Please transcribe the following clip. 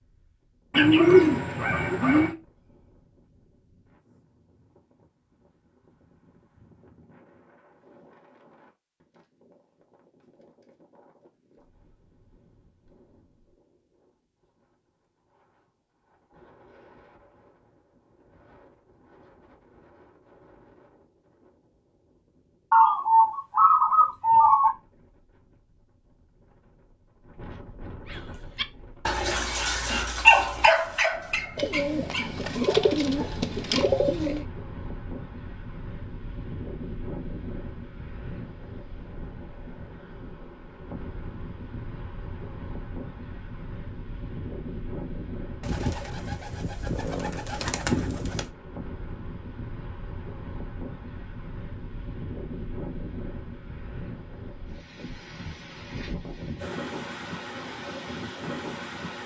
(no speech)